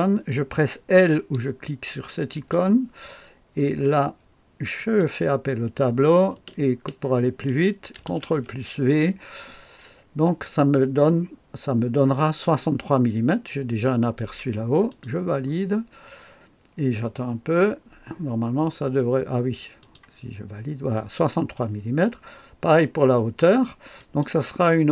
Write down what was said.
Je presse L ou je clique sur cette icône et là je fais appel au tableau et pour aller plus vite, CTRL+V, donc ça me donnera 63 mm, j'ai déjà un aperçu là-haut, je valide et j'attends un peu, normalement ça devrait, ah oui, si je valide, voilà, 63 mm, pareil pour la hauteur, donc ça sera une